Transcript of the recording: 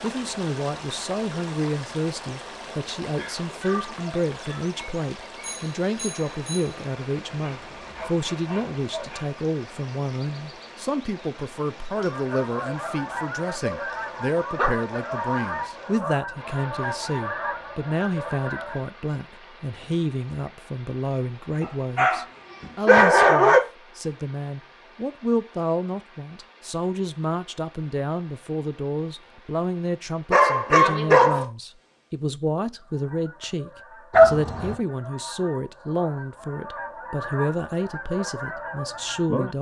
Little Snow White was so hungry and thirsty that she ate some fruit and bread from each plate and drank a drop of milk out of each mug, for she did not wish to take all from one only. Some people prefer part of the liver and feet for dressing. They are prepared like the brains. With that he came to the sea, but now he found it quite black and heaving up from below in great waves. "Alas, wife," said the man, "what wilt thou not want?" Soldiers marched up and down before the doors, blowing their trumpets and beating their drums. It was white with a red cheek, so that everyone who saw it longed for it, but whoever ate a piece of it must surely die.